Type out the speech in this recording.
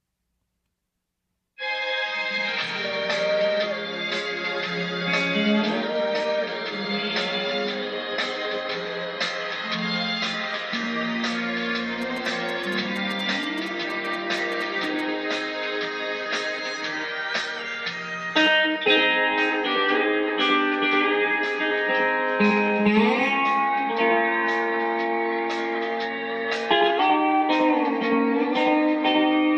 (no speech)